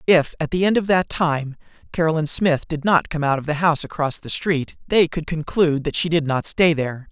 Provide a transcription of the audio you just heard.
If, at the end of that time, Carolyn Smith did not come out of the house across the street, they could conclude that she did not stay there.